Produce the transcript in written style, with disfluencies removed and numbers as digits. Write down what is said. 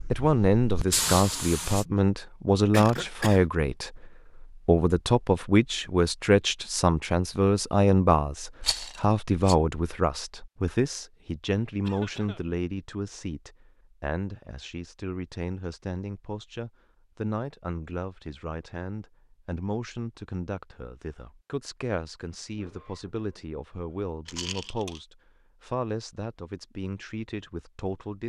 At one end of this ghastly apartment was a large fire grate, over the top of which were stretched some transverse iron bars, half devoured with rust. With this he gently motioned the lady to a seat, and, as she still retained her standing posture, the knight ungloved his right hand and motioned to conduct her thither. Could scarce conceive the possibility of her will being opposed, far less that of its being treated with total